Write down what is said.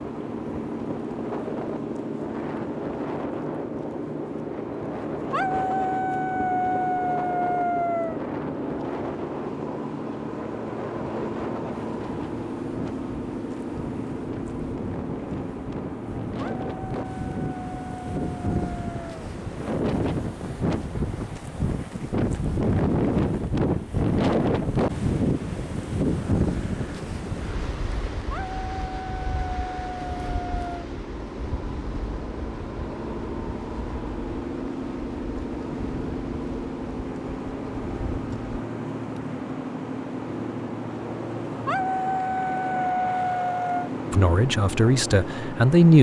Norwich after Easter, and they knew